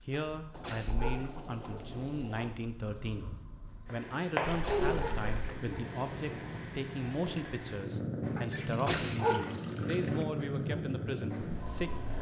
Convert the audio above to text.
Here I remained until June 1913, when I returned to Palestine with the object of taking motion pictures and stereoscoping views. 2 days more we were kept in the prison, sick